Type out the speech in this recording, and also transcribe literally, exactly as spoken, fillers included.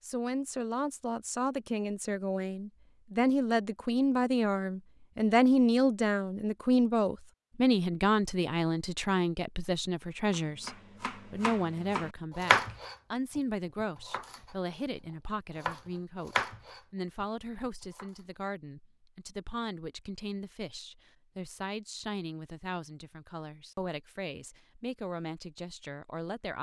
So when Sir Launcelot saw the king and Sir Gawain, then he led the queen by the arm, and then he kneeled down, and the queen both. Many had gone to the island to try and get possession of her treasures, but no one had ever come back. Unseen by the Groac'h, Bella hid it in a pocket of her green coat, and then followed her hostess into the garden, and to the pond which contained the fish, their sides shining with a thousand different colors. Poetic phrase, make a romantic gesture, or let their